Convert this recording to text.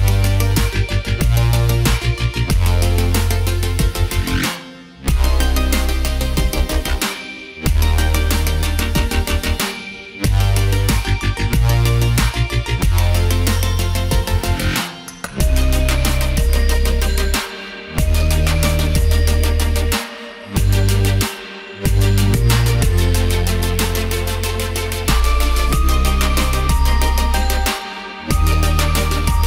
(no speech)